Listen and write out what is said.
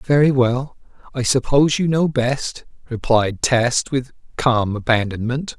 "Very well, I suppose you know best," replied Test with calm abandonment.